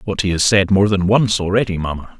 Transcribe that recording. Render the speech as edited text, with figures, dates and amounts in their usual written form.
What he has said more than once already, Mama.